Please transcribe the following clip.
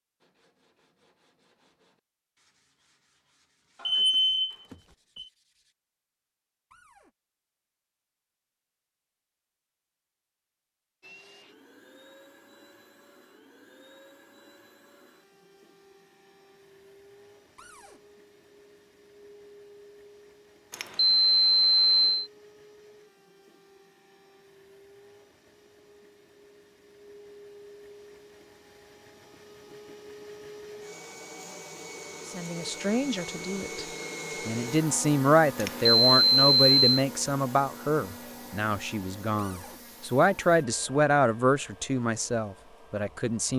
Sending a stranger to do it. And it didn't seem right that there weren't nobody to make some about her, now she was gone. So I tried to sweat out a verse or two myself, but I couldn't seem